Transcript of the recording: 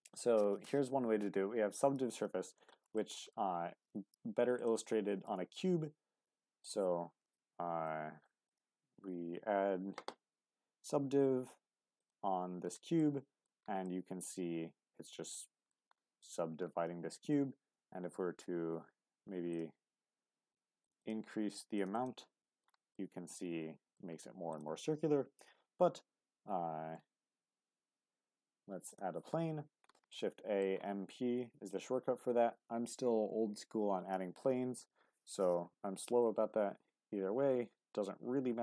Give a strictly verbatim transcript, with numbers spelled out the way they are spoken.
So here's one way to do it. We have subdiv surface, which uh, better illustrated on a cube. So uh, we add subdiv on this cube, and you can see it's just subdividing this cube. And if we're to maybe increase the amount, you can see it makes it more and more circular. But uh, let's add a plane. Shift A, M P is the shortcut for that. I'm still old school on adding planes, so I'm slow about that. Either way, doesn't really matter.